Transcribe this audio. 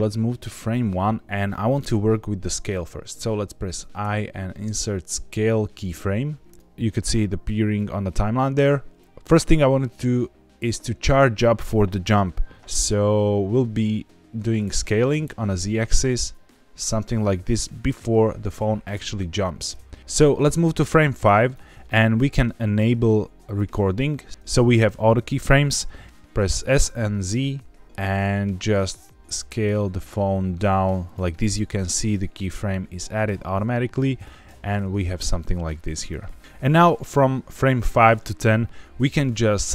Let's move to frame 1 and I want to work with the scale first. So let's press I and insert scale keyframe. You could see it appearing on the timeline there. First thing I want to do is to charge up for the jump. So we'll be doing scaling on a z-axis, something like this, before the phone actually jumps. So let's move to frame 5 and we can enable recording. So we have auto keyframes, press S and Z and just scale the phone down like this. You can see the keyframe is added automatically and we have something like this here. And now from frame 5 to 10 we can just